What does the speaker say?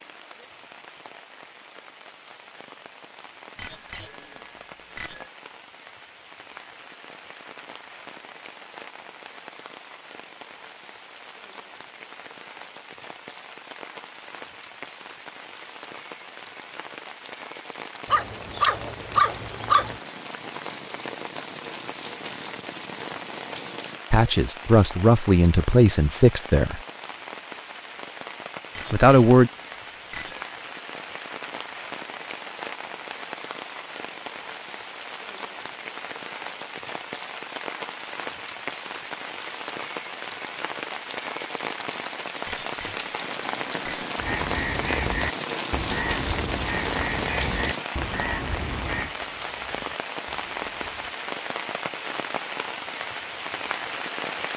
Hatches thrust roughly into place and fixed there. Without a word,